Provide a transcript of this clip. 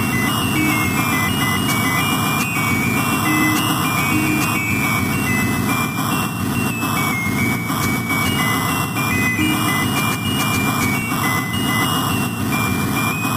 (no speech)